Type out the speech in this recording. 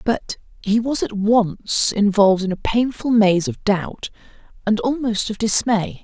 But he was at once involved in a painful maze of doubt and almost of dismay.